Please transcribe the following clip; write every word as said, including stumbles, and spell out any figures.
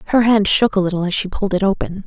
Her hand shook a little as she pulled it open.